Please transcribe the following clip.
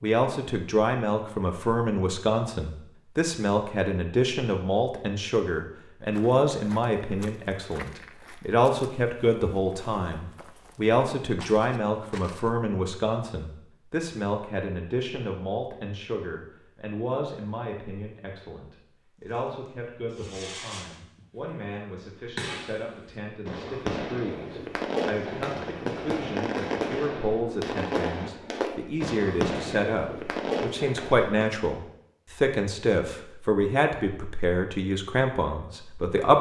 We also took dry milk from a firm in Wisconsin. This milk had an addition of malt and sugar and was, in my opinion, excellent. It also kept good the whole time. We also took dry milk from a firm in Wisconsin. This milk had an addition of malt and sugar and was, in my opinion, excellent. It also kept good the whole time. One man was sufficient to set up the tent in the stiffest breeze. I have come to the conclusion that the fewer poles the tent hangs, the easier it is to set up, which seems quite natural. Thick and stiff, for we had to be prepared to use crampons, but the